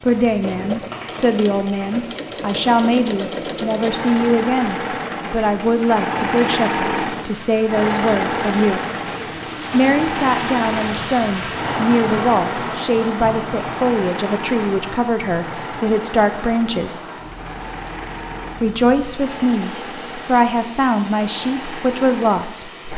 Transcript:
"Good day, man," said the old man. "I shall, maybe, never see you again, but I would like the Good Shepherd to say those words of you." Mary sat down on a stone near the wall, shaded by the thick foliage of a tree which covered her with its dark branches. "Rejoice with me, for I have found my sheep which was lost,"